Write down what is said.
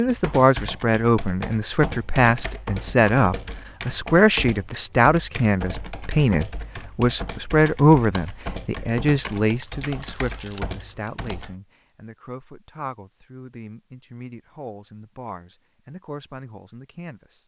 soon as the bars were spread open and the Swifter passed and set up, a square sheet of the stoutest canvas, painted, was spread over them, the edges laced to the Swifter with a stout lacing, and the crowfoot toggled through the intermediate holes in the bars and the corresponding holes in the canvas.